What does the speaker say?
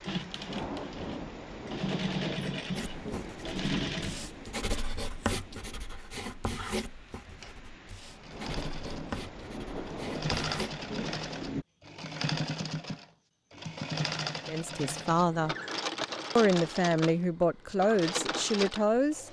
Against his father, or in the family who bought clothes at Shillitoe's.